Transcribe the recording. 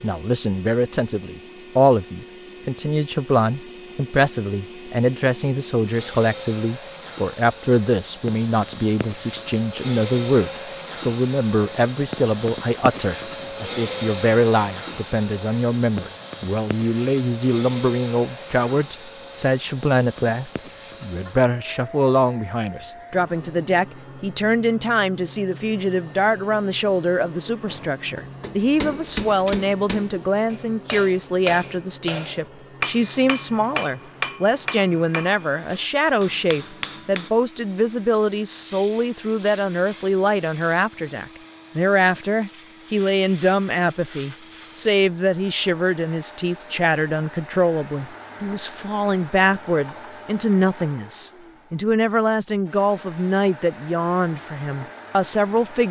Now listen very attentively, all of you," continued Chauvelin, impressively, and addressing the soldiers collectively, "for after this we may not be able to exchange another word, so remember every syllable I utter, as if your very lives depended on your memory." "Well, you lazy, lumbering old coward," said Chauvelin at last, "you had better shuffle along behind us." Dropping to the deck, he turned in time to see the fugitive dart around the shoulder of the superstructure. The heave of a swell enabled him to glance incuriously after the steamship. She seemed smaller, less genuine than ever, a shadow shape that boasted visibility solely through that unearthly light on her afterdeck. Thereafter he lay in dumb apathy, save that he shivered and his teeth chattered uncontrollably. He was falling backward into nothingness, into an everlasting gulf of night that yawned for him. Several figures